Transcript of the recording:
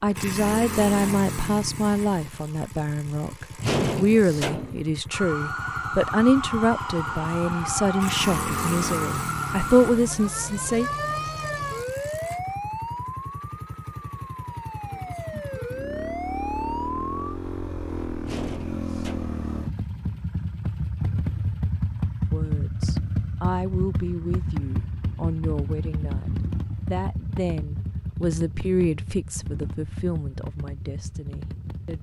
I desired that I might pass my life on that barren rock, wearily, it is true, but uninterrupted by any sudden shock of misery. I thought with a sincere... words, I will be with you on your wedding night. That then was the period fixed for the fulfillment of my destiny.